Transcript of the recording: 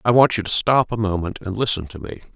I want you to stop a moment and listen to me.